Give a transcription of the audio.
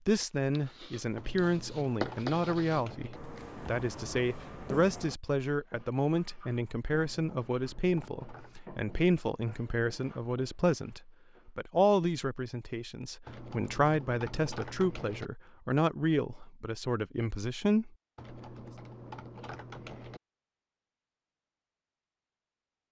This, then, is an appearance only, and not a reality. That is to say, the rest is pleasure at the moment and in comparison of what is painful, and painful in comparison of what is pleasant. But all these representations, when tried by the test of true pleasure, are not real, but a sort of imposition.